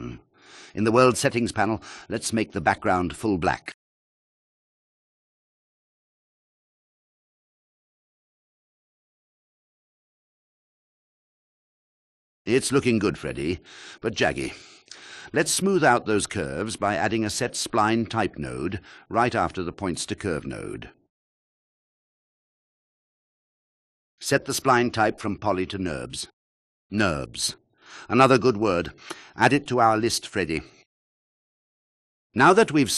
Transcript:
In the World Settings panel, let's make the background full black. It's looking good, Freddy, but jaggy. Let's smooth out those curves by adding a set spline type node right after the points to curve node. Set the spline type from poly to NURBS. NURBS. Another good word. Add it to our list, Freddy. Now that we've